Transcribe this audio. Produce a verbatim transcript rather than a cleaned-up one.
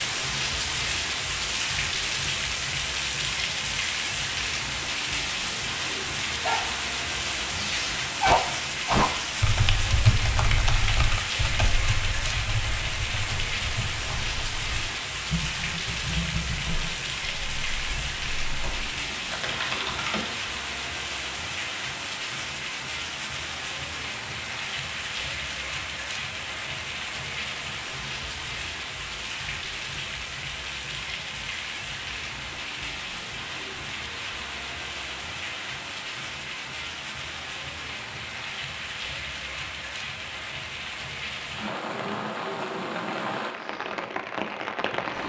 (no speech)